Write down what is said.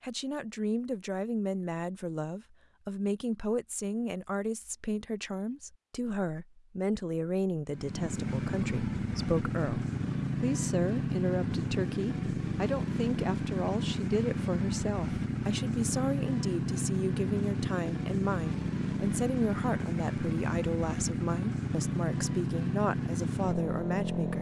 Had she not dreamed of driving men mad for love, of making poets sing and artists paint her charms? To her, mentally arraigning the detestable country, spoke Earl. "Please, sir," interrupted Turkey, "I don't think, after all, she did it for herself. I should be sorry indeed to see you giving your time and mind and setting your heart on that pretty idle lass of mine," was Mark speaking not as a father or matchmaker,